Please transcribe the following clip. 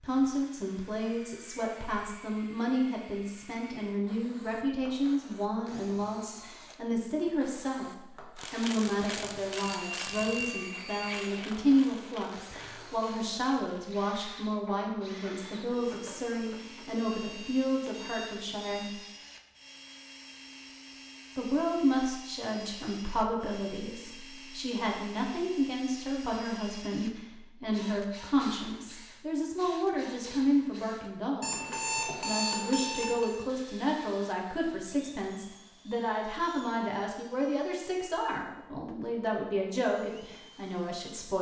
Concerts and plays swept past them, money had been spent and renewed, reputations won and lost, and the city herself, emblematic of their lives, rose and fell in a continual flux, while her shallows washed more widely against the hills of Surrey and over the fields of Hertfordshire. The world must judge from probabilities. She had nothing against her but her husband and her conscience. There's a small order just come in for barking dogs, and I should wish to go as close to natural as I could for 6pence, that I'd half a mind to ask you where the other 6 are. Only that would be a joke, and I know I should spoil